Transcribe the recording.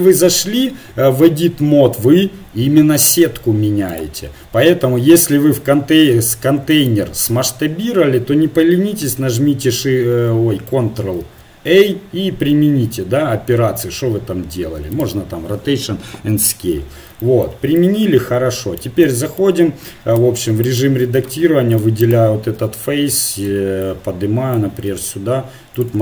Вы зашли в Edit Mode, вы именно сетку меняете. Поэтому, если вы в контейнер смасштабировали, то не поленитесь, нажмите Ctrl-A и примените, да, операции, что вы там делали. Можно там Rotation and Scale. Вот, применили, хорошо. Теперь заходим, в общем, в режим редактирования, выделяю вот этот face, поднимаю, например, сюда. Тут